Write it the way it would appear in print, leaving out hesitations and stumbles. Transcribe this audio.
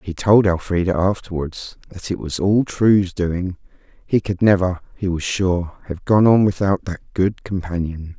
He told Elfrida afterwards that it was all True's doing. He could never, he was sure, have gone on without that good companion.